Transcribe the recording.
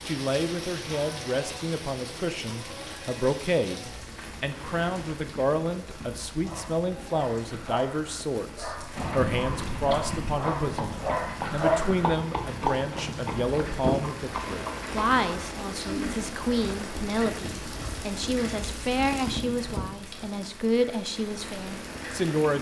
She lay with her head resting upon a cushion of brocade, and crowned with a garland of sweet-smelling flowers of divers sorts, her hands crossed upon her bosom, and between them a branch of yellow palm with fruit. Wise also was his queen, Penelope, and she was as fair as she was wise, and as good as she was fair. Señora